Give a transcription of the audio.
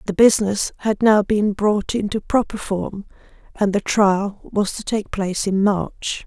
The business had now been brought into proper form, and the trial was to take place in March.